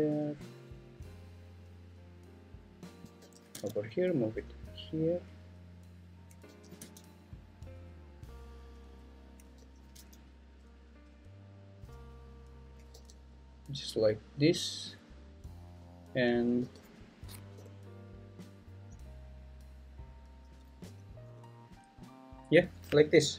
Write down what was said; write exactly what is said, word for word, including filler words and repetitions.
over here, move it here. Just like this, and yeah, like this.